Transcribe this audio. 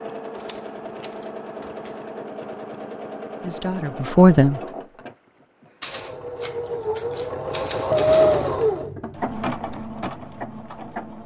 his daughter before them.